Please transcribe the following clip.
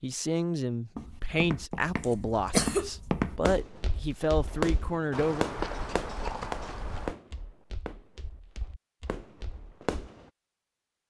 He sings and paints apple blossoms, but he fell 3-cornered over.